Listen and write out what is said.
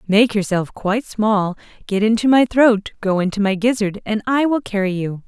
Make yourself quite small, get into my throat, go into my gizzard, and I will carry you.